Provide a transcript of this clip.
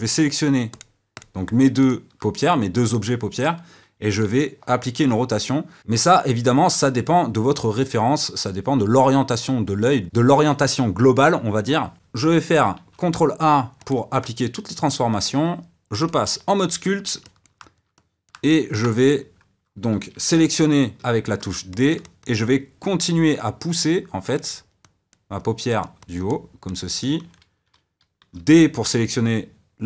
Je vais sélectionner donc mes deux paupières, mes deux objets paupières, et je vais appliquer une rotation. Mais ça, évidemment, ça dépend de votre référence, ça dépend de l'orientation de l'œil, de l'orientation globale, on va dire. Je vais faire CTRL A pour appliquer toutes les transformations. Je passe en mode sculpt et je vais donc sélectionner avec la touche D et je vais continuer à pousser, en fait, ma paupière du haut, comme ceci. D pour sélectionner